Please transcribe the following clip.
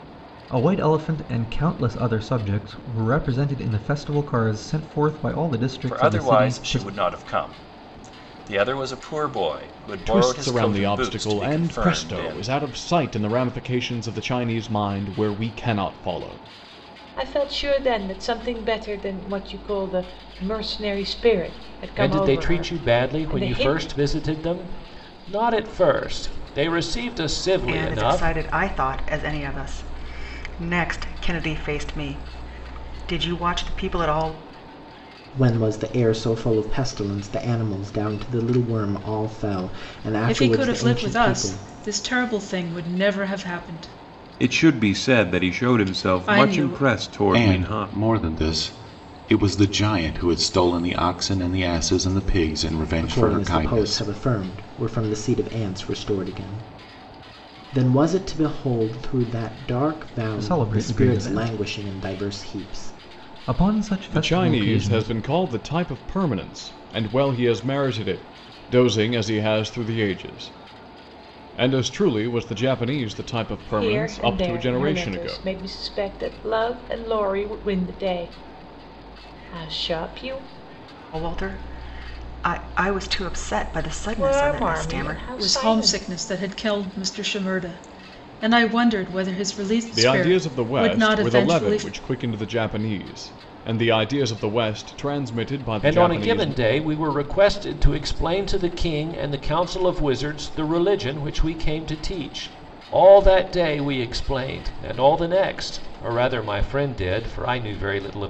A white elephant and countless other subjects were represented in the festival cars sent forth by all the districts of the city. For otherwise she would not have come. The other was a poor boy who had borrowed his around the obstacle, and presto is out of sight in the ramifications of the Chinese mind where we cannot follow. I felt sure then that something better than what you call the mercenary spirit had come over her. And did they treat you badly when you first visited them? Not at first. They received us civilly enough. And as excited, I thought, as any of us. Next, Kennedy faced me. Did you watch the people at all? When was the air so full of pestilence, the animals down to the little worm all fell, and afterwards if he could have lived with us, this terrible thing would never have happened. It should be said that he showed himself much impressed toward Minhan. More than this, it was the giant who had stolen the oxen and the asses and the pigs in revenge for her kindness. The poets have affirmed, were from the seed of ants restored again. Then was it to behold through that dark valley the spirits languishing in diverse heaps. Upon such the Chinese has been called the type of permanence, and well he has merited it, dozing as he has through the ages. And as truly was the Japanese the type of permanence up to a generation ago. Made me suspect that Love and Laurie would win the day. How sharp you? Oh, Walter, I was too upset by the suddenness of it, I stammered. It was homesickness that had killed Mr. Shimerda. And I wondered whether his released spirit would not eventually... The ideas of the West were the leaven which quickened the Japanese, and the ideas of the West transmitted by the Japanese... And on a given day we were requested to explain to the king and the Council of Wizards the religion which we came to teach. All that day we explained, and all the next, or rather my friend did, for I knew very little of